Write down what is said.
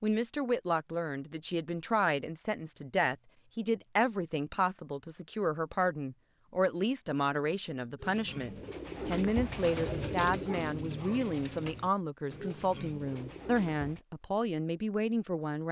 When Mr. Whitlock learned that she had been tried and sentenced to death, he did everything possible to secure her pardon, or at least a moderation of the punishment. 10 minutes later, the stabbed man was reeling from the onlookers' consulting room. On the other hand, Apollyon may be waiting for one